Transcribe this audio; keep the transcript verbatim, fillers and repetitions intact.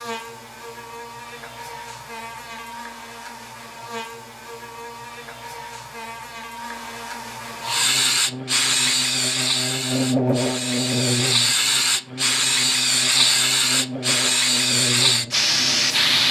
(no speech)